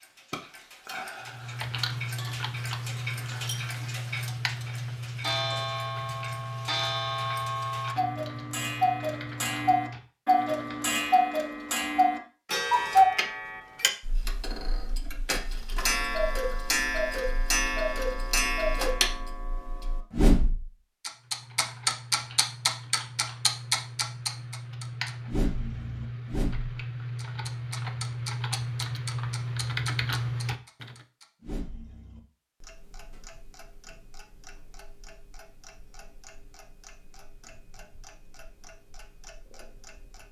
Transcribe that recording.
(no speech)